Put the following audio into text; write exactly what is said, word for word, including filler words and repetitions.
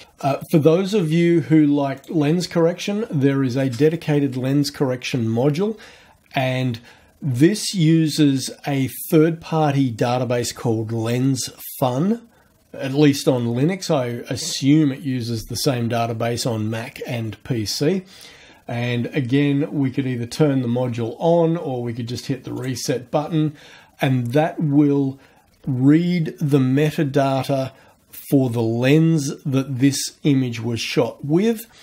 Uh, for those of you who like lens correction, there is a dedicated lens correction module, and this uses a third-party database called LensFun. At least on Linux, I assume it uses the same database on Mac and P C. And again, we could either turn the module on or we could just hit the reset button, and that will read the metadata for the lens that this image was shot with,